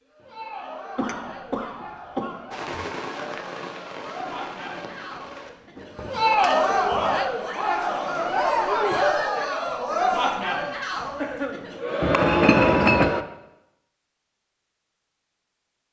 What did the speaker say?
(no speech)